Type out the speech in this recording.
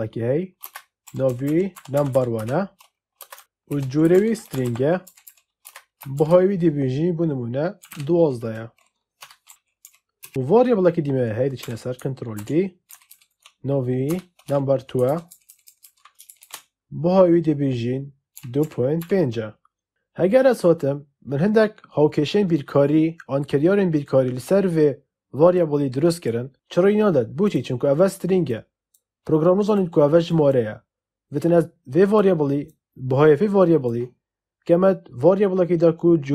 هي نوبي نمبر 1 والجوري سترينج بهاي دي بيجي بنمونه 12 وفاريبل كي ديما هاي ديش نسر كنترول دي نوبي نمبر 2 بهاي دي بيجين 2.5 هاگر ساتم من هندک هاوکشن بیرکاری آن کریارن بیرکاری لسر و واریابلی درست کردن چرا اینا داد بوچی چون که اول استرینگه پروگرام روزانید که اول شماره و تن از و واریابلی بهای واریابلی که مد واریابل که دارکو